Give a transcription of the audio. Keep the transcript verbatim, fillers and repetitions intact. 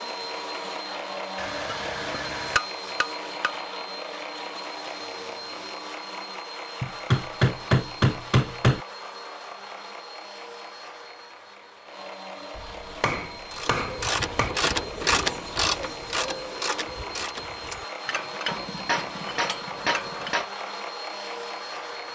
(no speech)